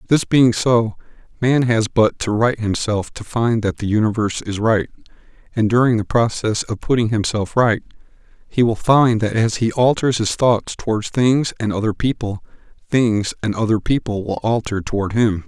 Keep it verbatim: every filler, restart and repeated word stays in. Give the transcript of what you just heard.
This being so, man has but to right himself to find that the universe is right, and during the process of putting himself right, he will find that as he alters his thoughts towards things and other people, things and other people will alter toward him.